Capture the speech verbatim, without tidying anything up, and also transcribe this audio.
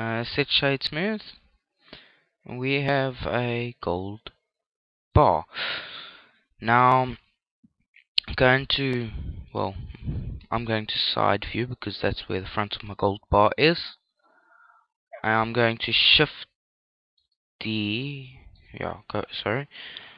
Uh, sit shade smooth. We have a gold bar. Now I'm going to, well, I'm going to side view because that's where the front of my gold bar is. I'm going to shift the, yeah, go, sorry.